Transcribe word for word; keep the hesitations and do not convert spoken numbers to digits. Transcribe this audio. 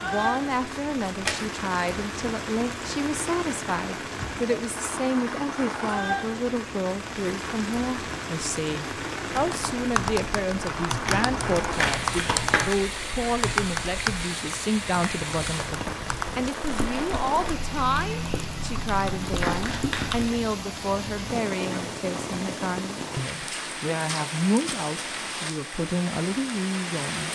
One after another she tried, until at length she was satisfied that it was the same with every flower the little girl grew from her. I say, how soon at the appearance of these grand court clouds did those poor little neglected bushes sink down to the bottom of the pit? And it was you all the time? She cried in delight, and kneeled before her, burying her face in her garment. Where I have no doubt you were putting a little rouge on.